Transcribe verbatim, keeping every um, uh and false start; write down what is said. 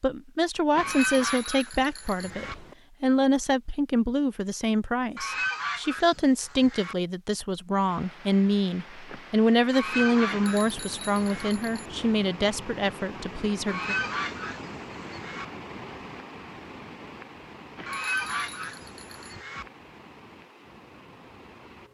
But Mister Watson says he'll take back part of it and let us have pink and blue for the same price. She felt instinctively that this was wrong and mean, and whenever the feeling of remorse was strong within her, she made a desperate effort to please her.